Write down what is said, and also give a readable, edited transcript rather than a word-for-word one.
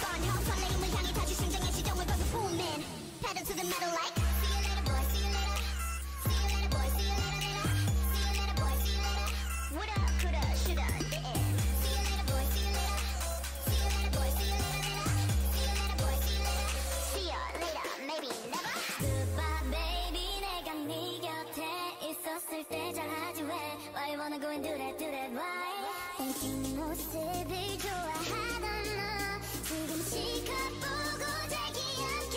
번역 설레임을 향해 다시 심장의 시동을 걸고 booming pedal to the metal like see you later boy see you later see you later boy see you later later see you later boy see you later woulda coulda shoulda didn't see you later boy see you later see you later boy see you later later see you later boy see you later see you later maybe never goodbye baby 내가 네 곁에 있었을 때 잘하지 왜 why you wanna go and do that why 땡긴 모습을 좋아하던 너 지금 시컷 보고